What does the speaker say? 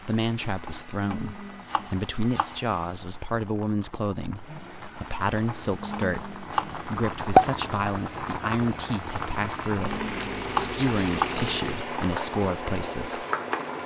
The man-trap was thrown, and between its jaws was part of a woman's clothing, a patterned silk skirt, gripped with such violence that the iron teeth had passed through it, skewering its tissue in a score of places.